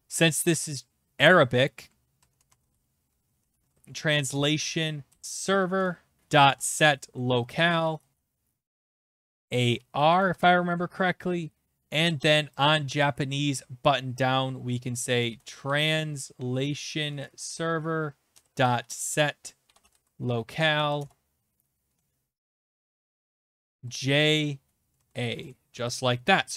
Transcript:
Since this is Arabic, translation server.set locale AR, if I remember correctly. And then on Japanese button down, we can say translation server.set locale JA, just like that.